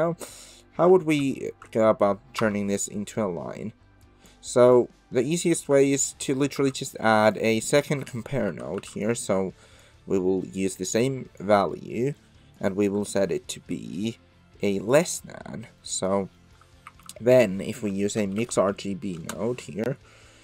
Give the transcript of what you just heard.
Now, how would we go about turning this into a line? So the easiest way is to literally just add a second compare node here. So we will use the same value and we will set it to be a less than. So then if we use a mix RGB node here,